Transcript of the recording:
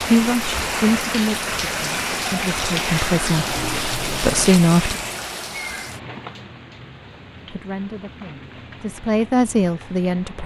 He rushed into the milk kitchen and was taken prisoner, but soon after could render the king, displayed their zeal for the enterprise.